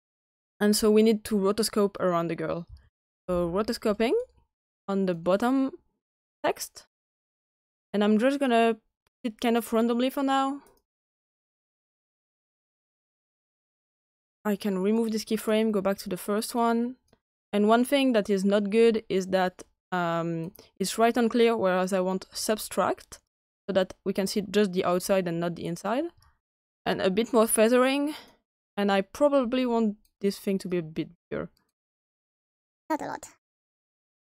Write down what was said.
And so we need to rotoscope around the girl. So rotoscoping on the bottom text. And I'm just gonna put it kind of randomly for now. I can remove this keyframe, go back to the first one. And one thing that is not good is that it's right on clear, whereas I want subtract, so that we can see just the outside and not the inside. And a bit more feathering. And I probably want this thing to be a bit bigger. Not a lot.